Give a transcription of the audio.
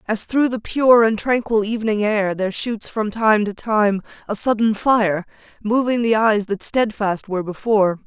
as through the pure and tranquil evening air there shoots from time to time a sudden fire, moving the eyes that steadfast were before,